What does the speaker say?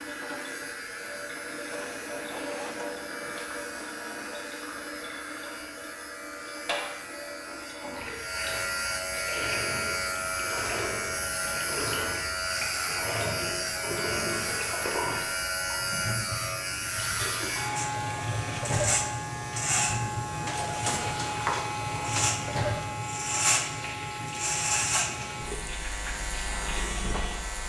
(no speech)